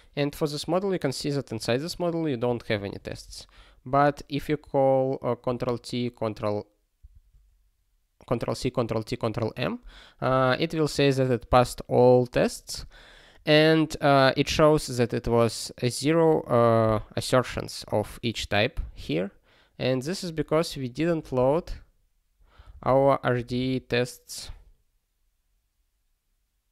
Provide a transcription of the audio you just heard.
And for this model, you can see that inside this model, you don't have any tests. But if you call Ctrl-T, Ctrl-C, Ctrl-T, Ctrl-M, it will say that it passed all tests. And it shows that it was 0 assertions of each type here. And this is because we didn't load our RDE tests